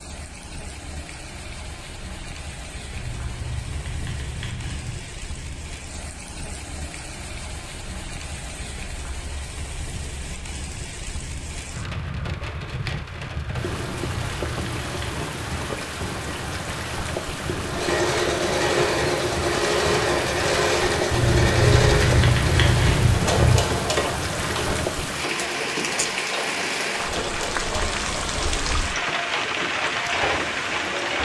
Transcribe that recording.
(no speech)